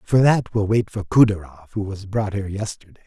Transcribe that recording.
For that we'll wait for Kudorov, who was brought here yesterday.